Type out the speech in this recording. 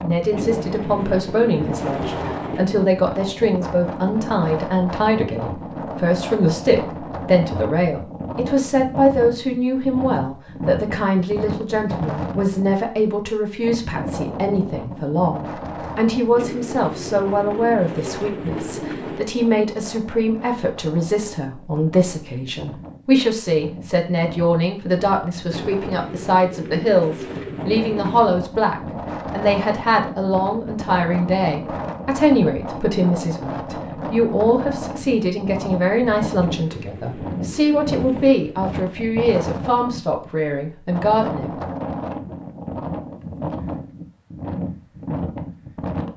Ned insisted upon postponing this lunch until they got their strings both untied and tied again, first from the stick, then to the rail. It was said by those who knew him well that the kindly little gentleman was never able to refuse Patsy anything for long, and he was himself so well aware of this weakness that he made a supreme effort to resist her on this occasion. "We shall see," said Ned, yawning, for the darkness was creeping up the sides of the hills, leaving the hollows black, and they had had a long and tiring day. "At any rate," put in Mrs. White, "you all have succeeded in getting a very nice luncheon together. See what it will be after a few years of farm stock rearing and gardening."